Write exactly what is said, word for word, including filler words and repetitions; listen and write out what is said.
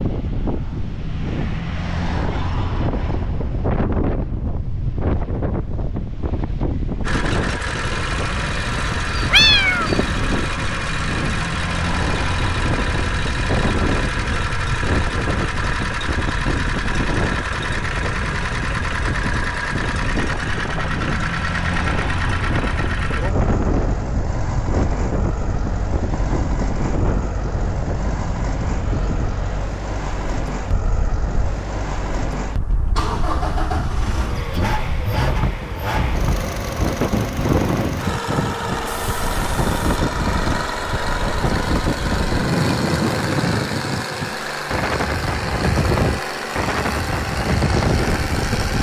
(no speech)